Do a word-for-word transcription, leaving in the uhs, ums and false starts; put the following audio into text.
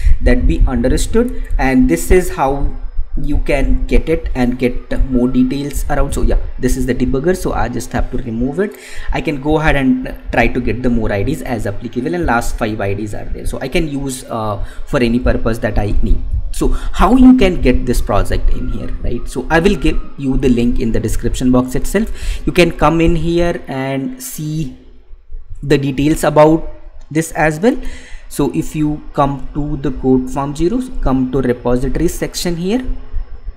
that be understood, and this is how you can get it and get more details around. So yeah, this is the debugger, so I just have to remove it. I can go ahead and try to get the more I Ds as applicable, and last five I Ds are there, so I can use uh, for any purpose that I need. So how you can get this project in here, right? So I will give you the link in the description box itself. You can come in here and see the details about this as well. So if you come to the code form zero, come to repositories section here,